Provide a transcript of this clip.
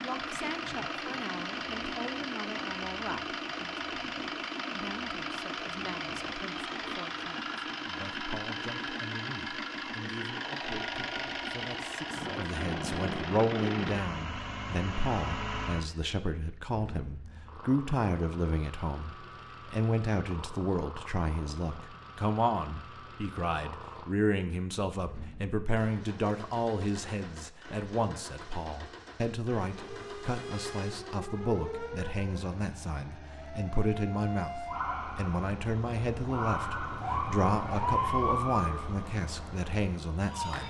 Roxanne checked for an hour and told her mother I'm all right. Now he set his manners at least at 4 times. But Paul jumped underneath and gave an upward kick, so that 6 of the heads went rolling down. Then Paul, as the shepherd had called him, grew tired of living at home, and went out into the world to try his luck. "Come on," he cried, rearing himself up and preparing to dart all his heads at once at Paul. Head to the right, cut a slice off the bullock that hangs on that side, and put it in my mouth, and when I turn my head to the left, draw a cupful of wine from the cask that hangs on that side,